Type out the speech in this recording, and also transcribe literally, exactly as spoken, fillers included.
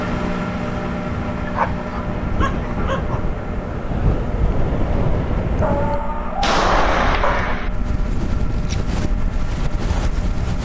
(no speech)